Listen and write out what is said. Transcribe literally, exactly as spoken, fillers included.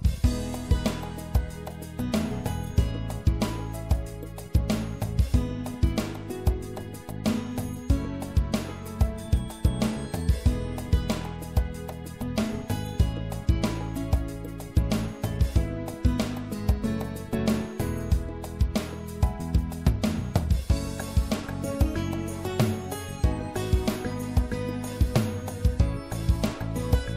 (no speech)